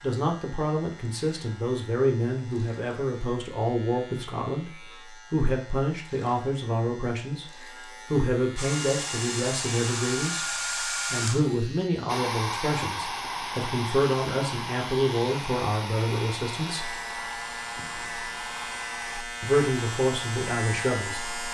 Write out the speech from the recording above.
Does not the Parliament consist of those very men who have ever opposed all war with Scotland, who have punished the authors of our oppressions, who have obtained us the redress of every grievance, and who, with many honorable expressions, have conferred on us an ample reward for our brotherly assistance? Averting the force of the Irish rebels,